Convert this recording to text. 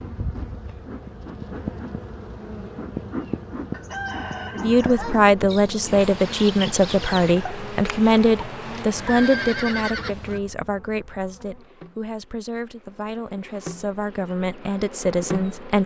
viewed with pride the legislative achievements of the party and commended the splendid diplomatic victories of our great president who has preserved the vital interests of our government and its citizens and